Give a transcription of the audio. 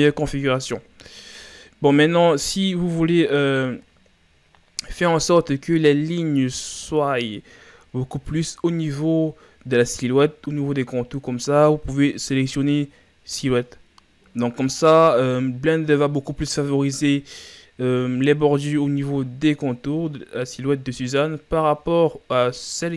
configuration. Bon, maintenant, si vous voulez faire en sorte que les lignes soient beaucoup plus au niveau de la silhouette, au niveau des contours comme ça, vous pouvez sélectionner silhouette. Donc comme ça, Blender va beaucoup plus favoriser les bordures au niveau des contours de la silhouette de Suzanne par rapport à celle